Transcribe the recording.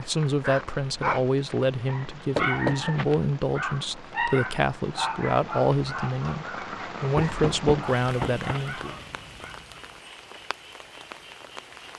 It seems that prince had always led him to give a reasonable indulgence to the Catholics throughout all his dominion, and one principal ground of that enmity